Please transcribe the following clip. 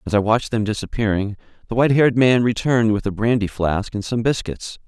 As I watched them disappearing, the white-haired man returned with a brandy flask and some biscuits.